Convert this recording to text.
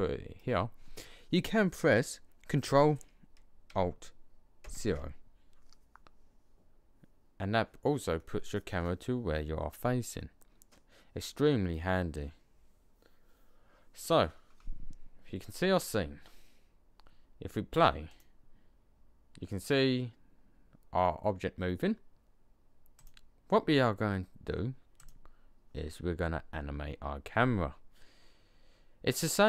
here, you can press Ctrl-Alt-0, and that also puts your camera to where you are facing. Extremely handy. So, if you can see our scene, if we play, you can see our object moving. What we are going to do is we're going to animate our camera. It's the same